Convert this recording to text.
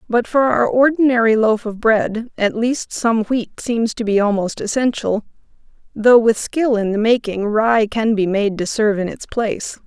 But for our ordinary loaf of bread, at least some wheat seems to be almost essential, though with skill in the making, rye can be made to serve in its place.